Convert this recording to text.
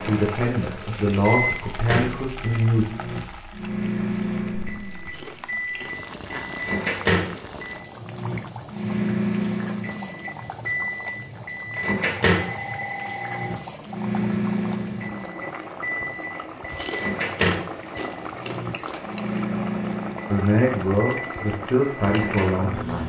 independent of the law of Copernicus and Newton. The magnetic world was still fighting for a long time.